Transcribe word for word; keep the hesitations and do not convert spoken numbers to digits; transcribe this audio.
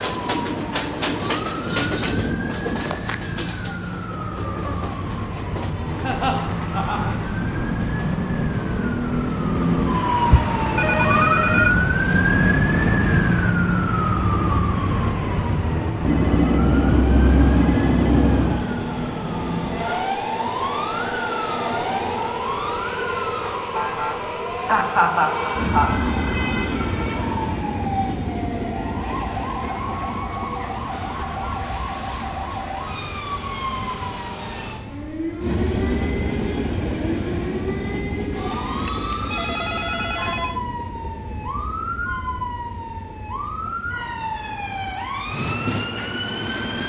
(no speech)